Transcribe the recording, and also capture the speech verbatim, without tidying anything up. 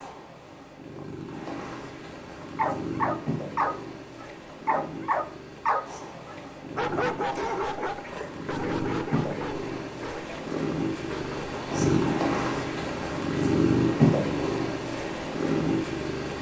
(no speech)